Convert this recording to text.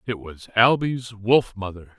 It was Albie's wolf mother.